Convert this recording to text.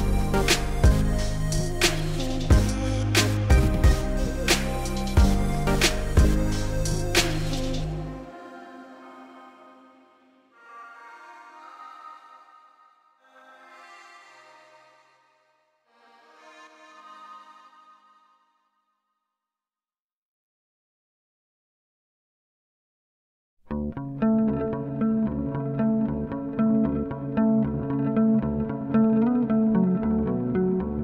(no speech)